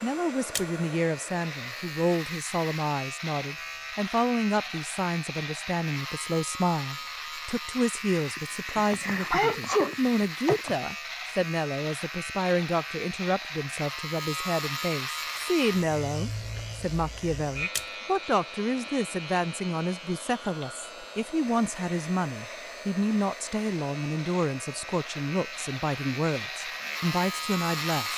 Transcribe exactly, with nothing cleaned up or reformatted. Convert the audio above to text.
Nello whispered in the ear of Sandra, who rolled his solemn eyes, nodded, and following up these signs of understanding with a slow smile, took to his heels with surprising rapidity. "Monna Ghita," said Nello, as the perspiring doctor interrupted himself to rub his head and face. "See, Nello," said Machiavelli, "what doctor is this advancing on his Bucephalus? If he once had his money, he need not stay long in endurance of scorching looks and biting words, and bites to an eye less.